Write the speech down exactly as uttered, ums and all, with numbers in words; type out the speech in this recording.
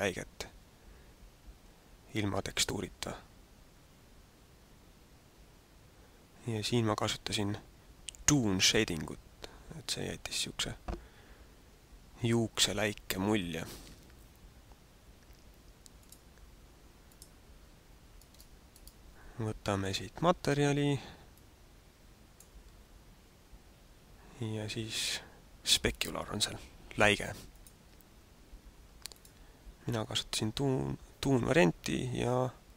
äiget. Ilma tekstuurita. Ja siin ma kasutasin Toon shading ut, et see jättis siukse juukseläike mulje. Võtame siit materjali ja siis specular on seal, läige. Mina kasutasin tuun, tuun varianti ja